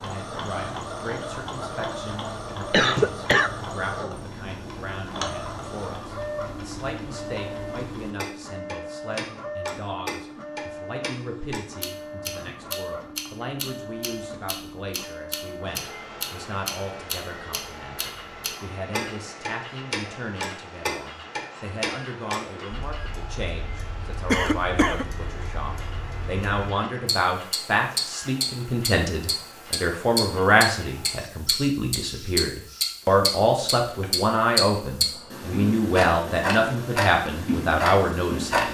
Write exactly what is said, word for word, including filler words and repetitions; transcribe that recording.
right, great circumspection and patience to grapple with the kind of ground we had before us. A slight mistake might be enough to send both sled and dogs with lightning rapidity into the next world. The language we used about the glacier as we went was not altogether complimentary. We had endless tacking and turning to get on. They had undergone a remarkable change since our arrival at the butcher shop. They now wandered about, fat, sleek, and contented, and their former voracity had completely disappeared. Or all slept with one eye open, and we knew well that nothing could happen without our noticing.